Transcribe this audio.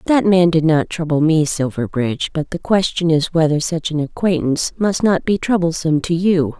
That man did not trouble me, Silverbridge, but the question is whether such an acquaintance must not be troublesome to you.